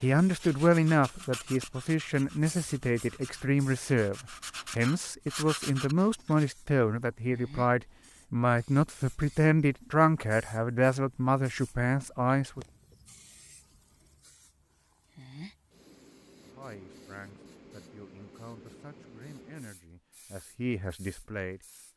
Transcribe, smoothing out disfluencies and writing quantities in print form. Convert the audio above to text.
He understood well enough that his position necessitated extreme reserve. Hence, it was in the most modest tone that he replied, "Might not the pretended drunkard have dazzled Mother Chupin's eyes with 5 francs that you encounter such grim energy as he has displayed?"